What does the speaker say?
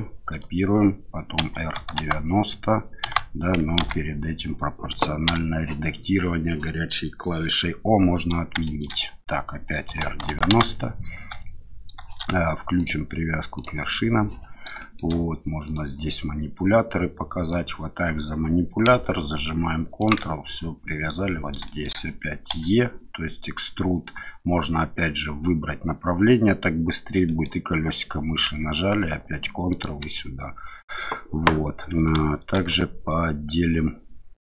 Копируем, потом R90. Да, но перед этим пропорциональное редактирование горячей клавишей O можно отменить. Так, опять R90. Включим привязку к вершинам. Вот, можно здесь манипуляторы показать. Хватаем за манипулятор, зажимаем Ctrl, все, привязали. Вот здесь опять E, то есть экструд. Можно опять же выбрать направление, так быстрее будет. И колесико мыши нажали, опять Ctrl и сюда. Вот. Также поделим